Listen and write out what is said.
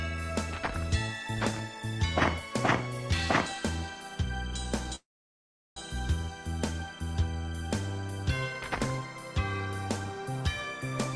(no speech)